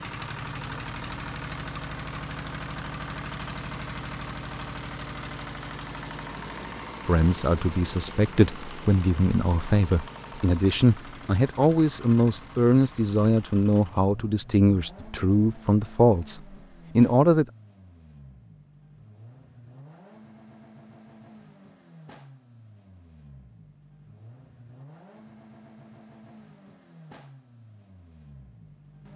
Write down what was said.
Friends are to be suspected when giving in our favor. In addition, I had always a most earnest desire to know how to distinguish the true from the false, in order that